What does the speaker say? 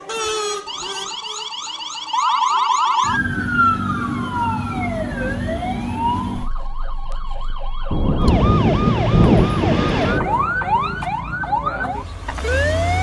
(no speech)